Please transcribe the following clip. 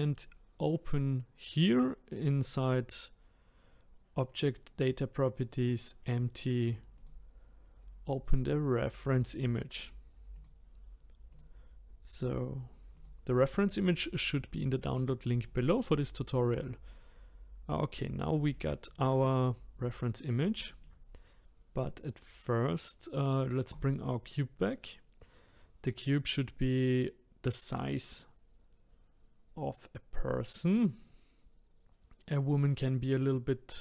and open here inside object data properties empty, open the reference image. So the reference image should be in the download link below for this tutorial. Okay, now we got our reference image, but at first let's bring our cube back. The cube should be the size of a person. A woman can be a little bit